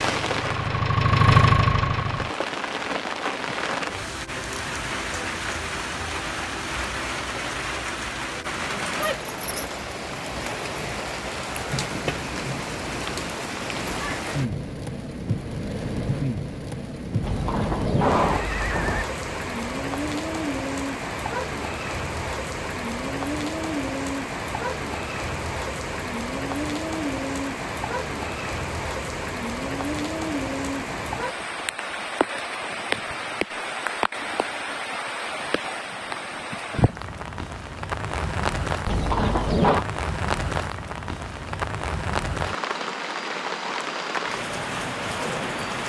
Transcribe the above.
(no speech)